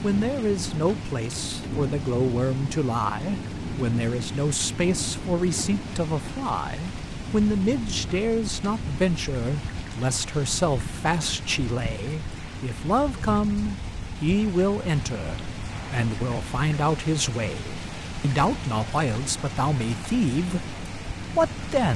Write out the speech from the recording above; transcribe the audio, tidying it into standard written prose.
When there is no place for the glowworm to lie, when there is no space for receipt of a fly, when the midge dares not venture, lest herself fast she lay, if love come, he will enter, and will find out his way. Doubt not whiles but thou may thieve, what then?